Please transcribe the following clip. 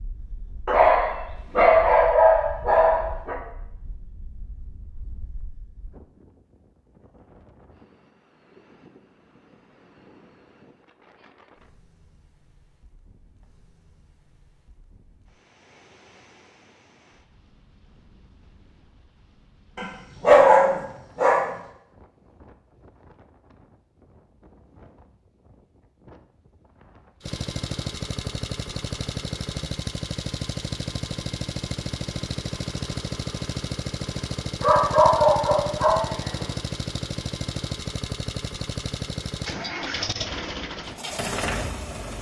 (no speech)